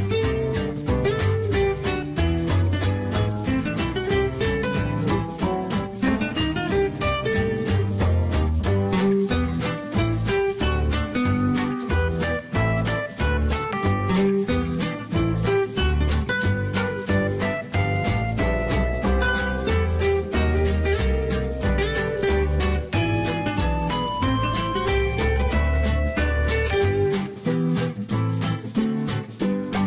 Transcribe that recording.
(no speech)